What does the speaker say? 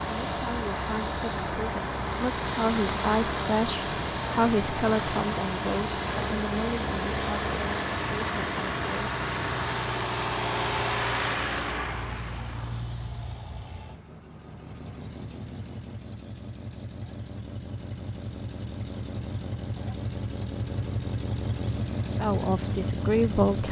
Note how your plant take a pose. Note how his eyes flash, how his color comes and goes, and the moment you look up again, his face will come clear. Out of disagreeable